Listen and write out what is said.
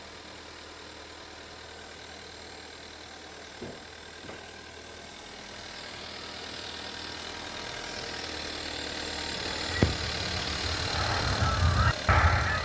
(no speech)